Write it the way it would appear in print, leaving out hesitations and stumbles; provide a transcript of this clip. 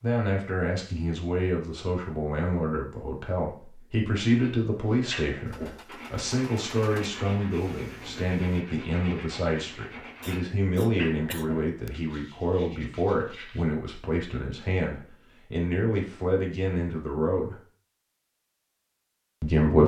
Then, after asking his way of the sociable landlord of the hotel, he proceeded to the police station, a single-story stone building standing at the end of the side street. It is humiliating to relate that he recoiled before it when it was placed in his hand, and nearly fled again into the road. Gimblett